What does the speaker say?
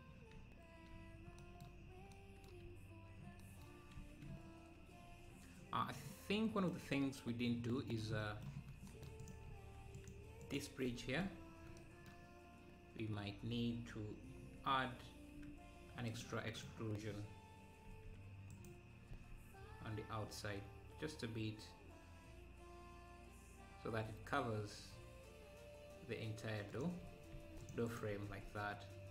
I think one of the things we didn't do is this bridge here. We might need to add an extra extrusion on the outside, just a bit, so that it covers the entire door frame like that.